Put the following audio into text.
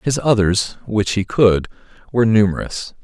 His others, which he could, were numerous.